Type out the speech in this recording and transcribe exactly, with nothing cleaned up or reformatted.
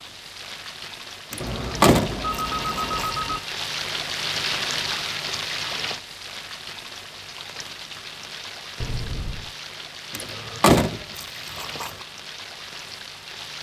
(no speech)